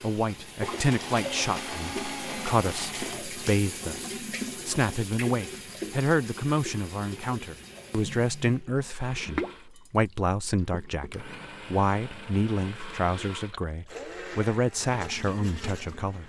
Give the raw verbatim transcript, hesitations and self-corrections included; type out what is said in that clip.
A white, actinic light shot from, caught us, bathed us. Snap had been awake, had heard the commotion of our encounter. He was dressed in Earth fashion, white blouse and dark jacket, wide, knee-length trousers of gray, with a red sash her own touch of color.